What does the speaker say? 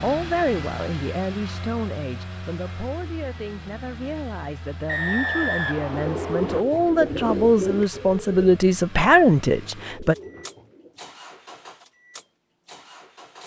All very well in the early Stone Age, when the poor dear things never realized that the mutual endearments meant all the troubles and responsibilities of parentage. But